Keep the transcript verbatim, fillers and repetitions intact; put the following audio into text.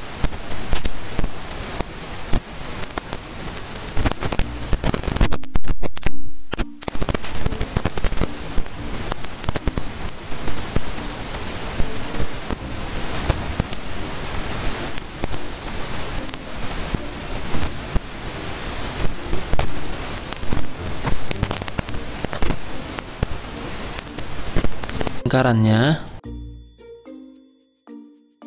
lingkarannya.